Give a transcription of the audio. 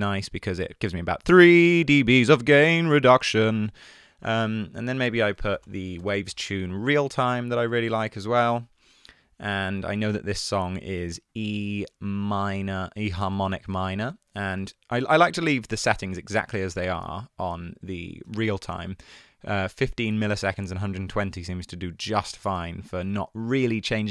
nice because it gives me about 3 dBs of gain reduction. And then maybe I put the Waves Tune Real Time that I really like as well. And I know that this song is E harmonic minor, and I like to leave the settings exactly as they are on the real time. 15 milliseconds and 120 seems to do just fine for not really changing